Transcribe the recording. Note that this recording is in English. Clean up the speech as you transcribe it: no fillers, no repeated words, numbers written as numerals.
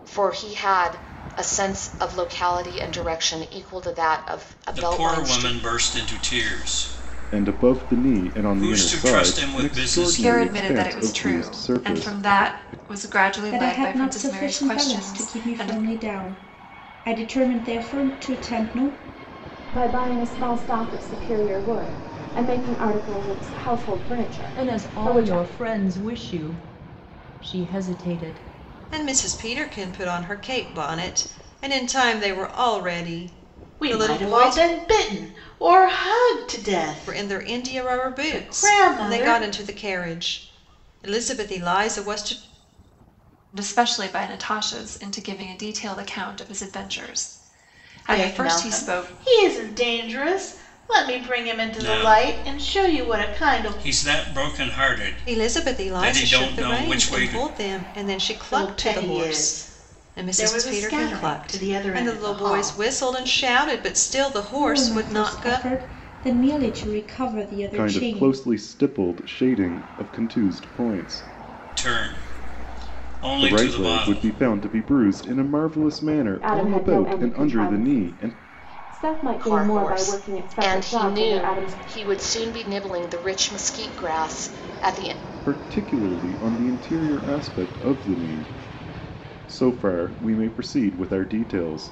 for he had a sense of locality and direction equal to that of a belt. The poor woman burst into tears. And above the knee and on the inner side, Pierre admitted that it was true, and from that was gradually led by Princess Mary's questions to keep me firmly down. I determined therefore to attempt no by buying a small stock of superior wood and making articles of household furniture. And as all your friends wish you. She hesitated. And Mrs. Peterkin put on her cape bonnet, and in time they were all ready. We might have all been bitten or hugged to death. Were in their India rubber boots. And they got into the carriage. Elizabeth Eliza was especially by Natasha's, into giving a detailed account of his adventures. At first he spoke. He isn't dangerous. Let me bring him into the light and show you what a kind of... He's that broken-hearted. Elizabeth Eliza shook the reins and pulled them, and then she clucked to the horse. And Mrs. Peterkin clucked, and the little boys whistled and shouted, but still the horse would not go. Then merely to recover the other chain. Kind of closely stippled shading of contused points. Turn. Only the right leg would be found to be bruised in a marvelous manner all about and under the knee, and poor horse, and he knew he would soon be nibbling the rich mesquite grass at the end. Particularly on the interior aspect of the knee. So far, we may proceed with our details.